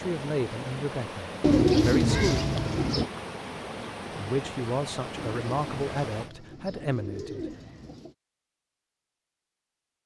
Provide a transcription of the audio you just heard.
of Laban and Rebekah, the very school in which he was such a remarkable adept, had emanated.